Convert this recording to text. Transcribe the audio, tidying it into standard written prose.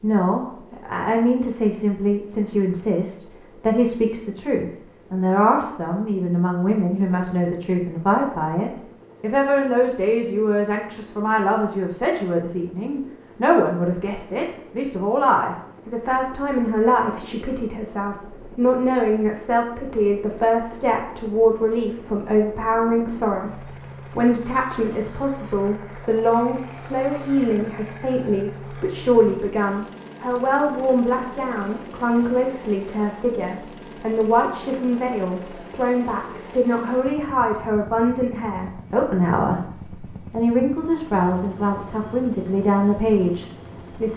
No, I mean to say simply, since you insist, that he speaks the truth, and there are some, even among women, who must know the truth and abide by it." "If ever in those days you were as anxious for my love as you have said you were this evening, no one would have guessed it, least of all I." For the first time in her life she pitied herself, not knowing that self-pity is the first step toward relief from overpowering sorrow. When detachment is possible, the long, slow healing has faintly but surely begun. Her well-worn black gown clung closely to her figure, and the white chiffon veil, thrown back, did not wholly hide her abundant hair. "Schopenhauer," and he wrinkled his brows and glanced half whimsically down the page. Miss